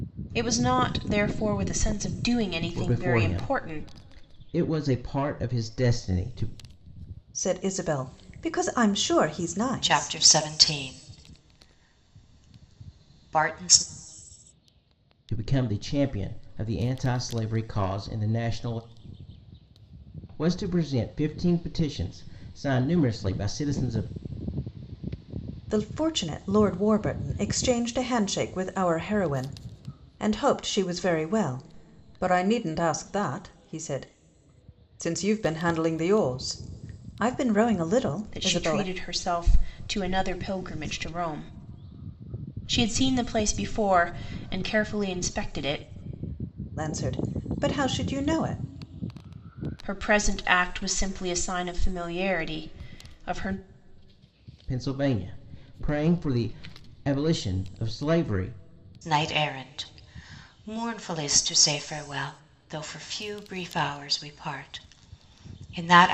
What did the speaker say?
It was not, therefore, with a sense of doing anything very important. It was a part of his destiny to... said Isabel. Because I'm sure he's nice. Chapter 17. Barton's... to become the champion of the anti-slavery cause in the national... was to present 15 petitions signed numerously by citizens of... The fortunate Lord Warburton exchanged a handshake with our heroine, and hoped she was very well. But I needn't ask that, he said, since you've been handling the oars. I've been rowing a little, that Isabella. She treated herself to another pilgrimage to Rome. She had seen the place before, and carefully inspected it. Answered, but how should you know it? Her present act was simply a sign of familiarity, of her... Pennsylvania, praying for the abolition of slavery. Knight errant, mournful is to say farewell, though for few brief hours we part. In that